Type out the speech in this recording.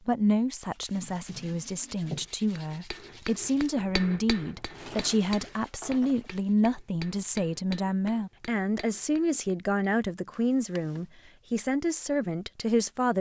but no such necessity was distinct to her. It seemed to her indeed that she had absolutely nothing to say to Madame Mère. And as soon as he had gone out of the Queen's room, he sent a servant to his father